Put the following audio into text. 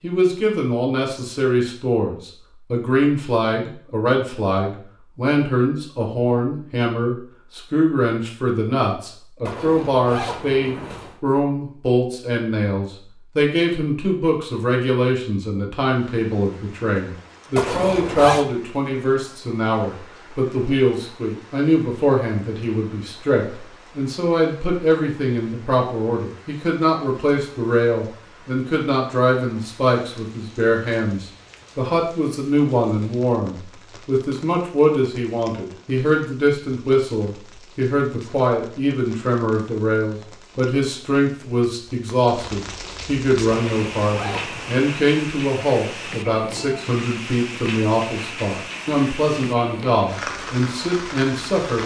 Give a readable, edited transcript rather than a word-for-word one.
He was given all necessary stores, a green flag, a red flag, lanterns, a horn, hammer, screw wrench for the nuts, a crowbar, spade, broom, bolts, and nails. They gave him 2 books of regulations and the timetable of the train. The trolley traveled at 20 versts an hour, but the wheels squeaked. I knew beforehand that he would be strict, and so I had put everything in the proper order. He could not replace the rail, and could not drive in the spikes with his bare hands. The hut was a new one and warm, with as much wood as he wanted. He heard the distant whistle, he heard the quiet, even tremor of the rails, but his strength was exhausted. He could run no farther, and came to a halt about 600 feet from the awful spot, unpleasant on God, and sit and suffer